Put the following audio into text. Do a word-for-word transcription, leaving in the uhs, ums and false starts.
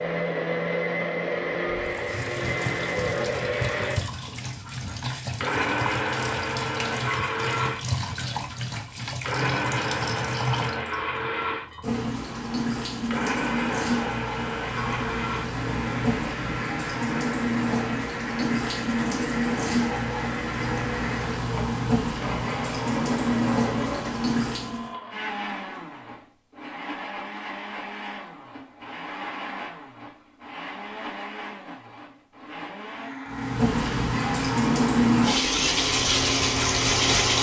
(no speech)